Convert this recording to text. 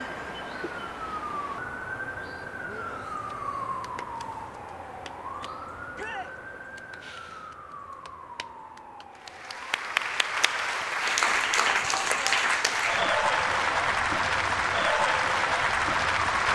(no speech)